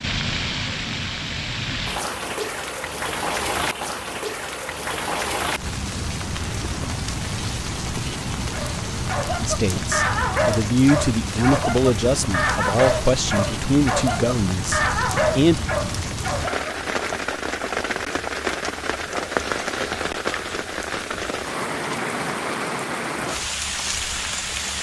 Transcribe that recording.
States, with a view to the amicable adjustment of all questions between the two governments and